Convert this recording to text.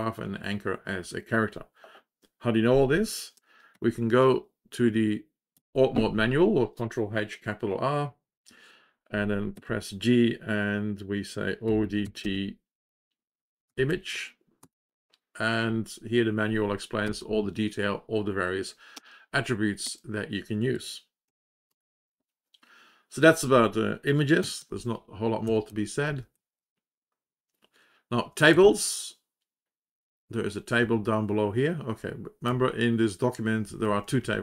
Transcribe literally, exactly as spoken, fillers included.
have an anchor as a character. How do you know all this? We can go to the Alt Mode manual or Control H capital R, and then press G, and we say O D T image. And here the manual explains all the detail, all the various attributes that you can use. So that's about uh, images. There's not a whole lot more to be said. Now, tables. There is a table down below here. Okay, remember in this document, there are two tables.